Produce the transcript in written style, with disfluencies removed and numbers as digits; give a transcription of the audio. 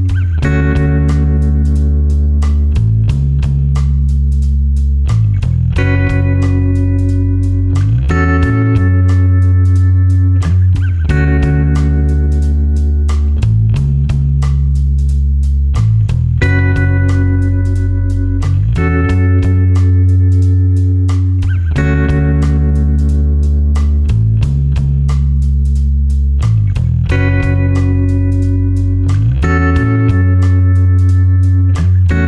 (no speech)